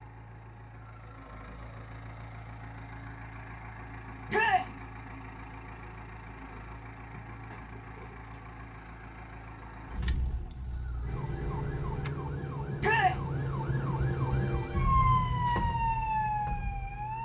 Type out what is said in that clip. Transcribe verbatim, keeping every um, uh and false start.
(no speech)